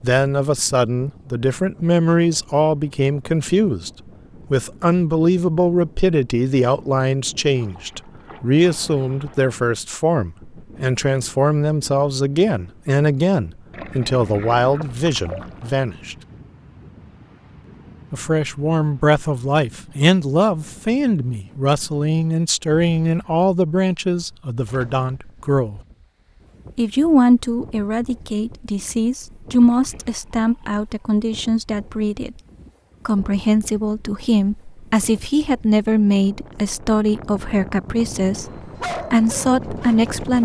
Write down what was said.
Then, of a sudden, the different memories all became confused. With unbelievable rapidity, the outlines changed, reassumed their first form, and transformed themselves again and again, until the wild vision vanished. A fresh, warm breath of life and love fanned me, rustling and stirring in all the branches of the verdant grove. If you want to eradicate disease, you must stamp out the conditions that breed it. Comprehensible to him, as if he had never made a study of her caprices, and sought an explanation